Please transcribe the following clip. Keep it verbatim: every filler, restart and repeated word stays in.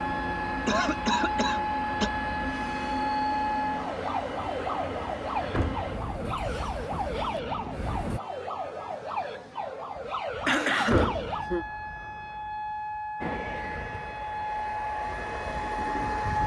(no speech)